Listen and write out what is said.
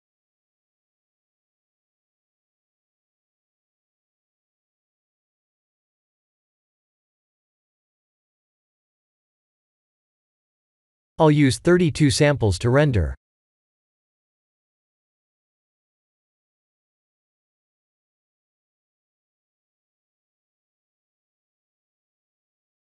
I'll use 32 samples to render.